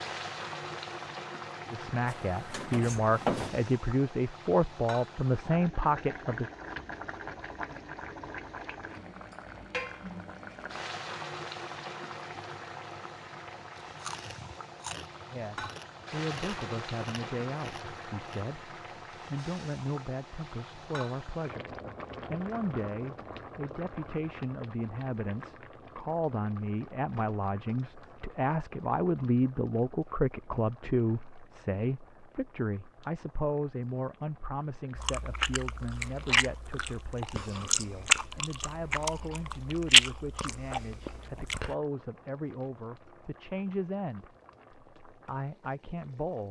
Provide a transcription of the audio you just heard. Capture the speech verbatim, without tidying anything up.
The snack at, he remarked as he produced a fourth ball from the same pocket of his. Yeah, we are both of us having a day out, he said, and don't let no bad temper spoil our pleasure. And one day, a deputation of the inhabitants called on me at my lodgings to ask if I would lead the local cricket club to, say, victory. I suppose a more unpromising set of fieldsmen never yet took their places in the field, and the diabolical ingenuity with which he managed, at the close of every over, to change his end. I, I can't bowl.